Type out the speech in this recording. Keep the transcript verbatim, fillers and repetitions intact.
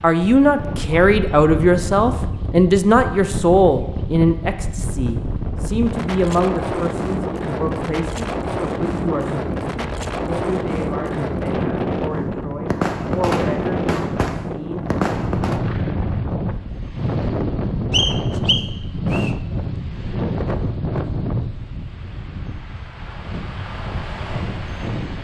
Are you not carried out of yourself? And does not your soul, in an ecstasy, seem to be among the persons or places of which you are speaking, whether they are in Bangor or in Troy, or wherever you have seen?